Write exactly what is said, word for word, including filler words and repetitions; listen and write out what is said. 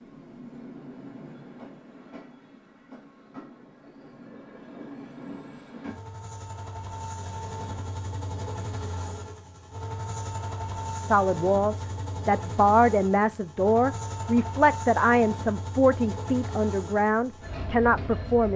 Solid walls, that barred and massive door reflect that I am some forty feet underground, cannot perform